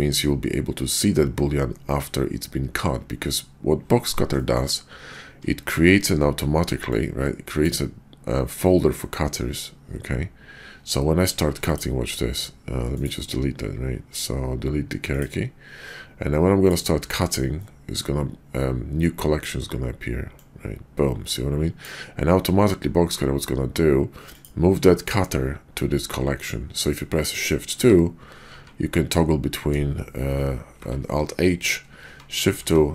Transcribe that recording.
means you'll be able to see that boolean after it's been cut, because what box cutter does, it creates an automatically, right? It creates a folder for cutters, okay? So when I start cutting, watch this. Let me just delete that, right? So delete the caret key. And then when I'm going to start cutting, it's going to, new collection is going to appear, right? Boom, see what I mean? And automatically box cutter what's going to do, move that cutter to this collection. So if you press Shift 2, you can toggle between an Alt H, Shift 2,